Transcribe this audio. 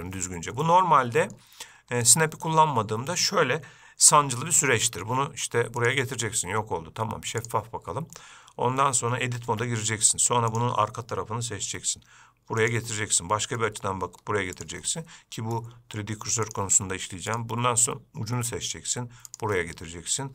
düzgünce. Bu normalde Snap'i kullanmadığımda şöyle sancılı bir süreçtir. Bunu işte buraya getireceksin. Yok oldu. Tamam, şeffaf bakalım. Ondan sonra edit moda gireceksin. Sonra bunun arka tarafını seçeceksin. Buraya getireceksin. Başka bir açıdan bakıp buraya getireceksin. Ki bu 3D kursör konusunda işleyeceğim. Bundan sonra ucunu seçeceksin. Buraya getireceksin.